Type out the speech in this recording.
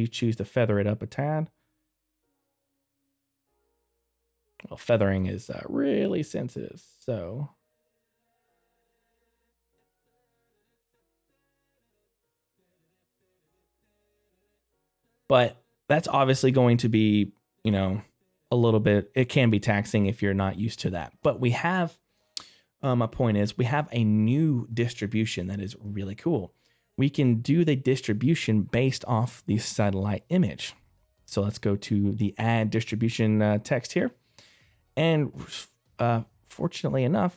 You choose to feather it up a tad. Well, feathering is really sensitive, so but that's obviously going to be, you know, a little bit, it can be taxing if you're not used to that. But we have, my point is, we have a new distribution that is really cool. We can do the distribution based off the satellite image. So let's go to the add distribution text here. And fortunately enough,